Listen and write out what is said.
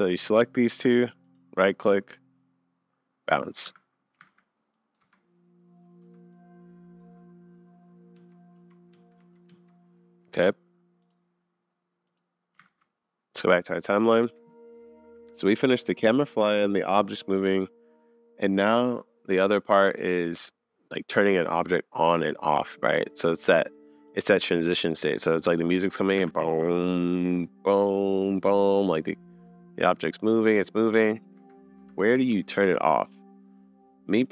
So you select these two, right click, bounce. Okay. Let's go back to our timeline. So we finished the camera flying, the objects moving, and now the other part is like turning an object on and off, right? So it's that transition state. So it's like the music's coming in, boom, boom, boom, like the object's moving, it's moving. Where do you turn it off? Me